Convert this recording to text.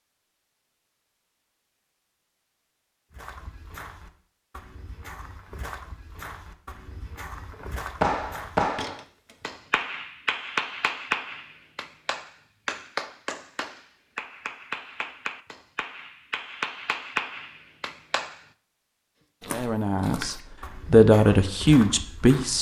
Very nice. They dotted a huge beast.